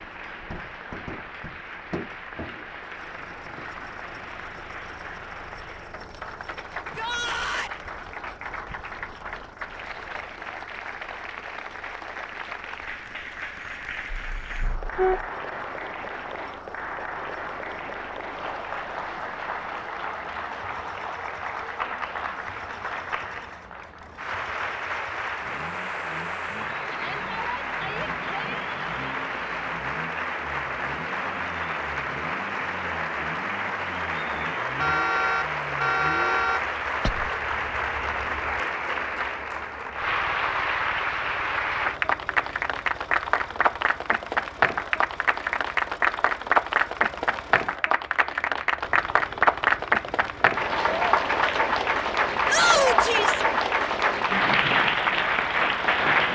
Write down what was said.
(no speech)